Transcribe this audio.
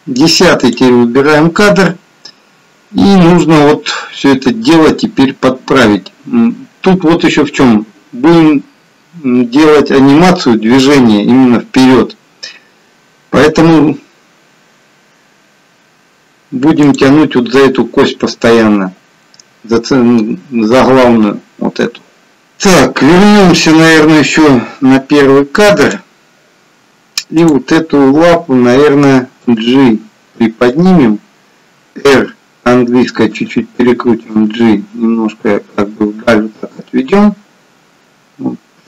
10-й теперь выбираем кадр. И нужно вот все это дело теперь подправить. Тут вот еще в чем. Будем делать анимацию движения именно вперед. Поэтому будем тянуть вот за эту кость постоянно. За главную вот эту. Так, вернемся, наверное, еще на первый кадр. И вот эту лапу, наверное, G приподнимем. R английское чуть-чуть перекрутим. G немножко как бы вдаль так отведем. Вот